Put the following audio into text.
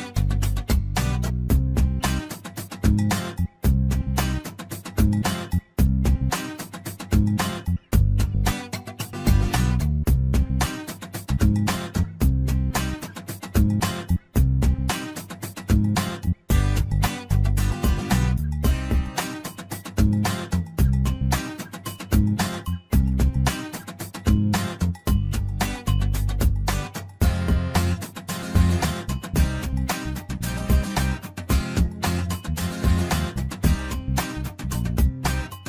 (no speech)